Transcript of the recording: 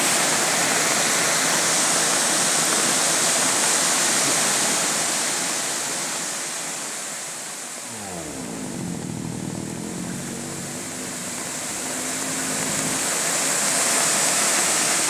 (no speech)